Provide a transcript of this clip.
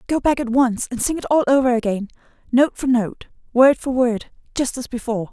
Go back at once and sing it all over again, note for note, word for word, just as before.